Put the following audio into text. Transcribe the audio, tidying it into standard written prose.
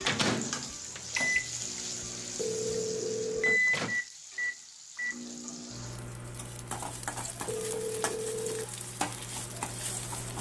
(no speech)